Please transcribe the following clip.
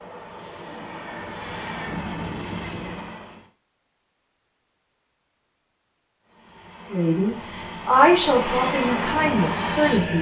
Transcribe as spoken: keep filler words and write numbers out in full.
Lady, I shall proffer you kindness, courtesy,